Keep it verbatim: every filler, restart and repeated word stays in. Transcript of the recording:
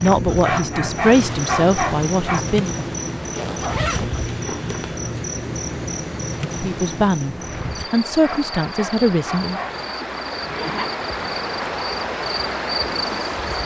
not but what he's disgraced himself by what he's been. People's Banner, and circumstances had arisen in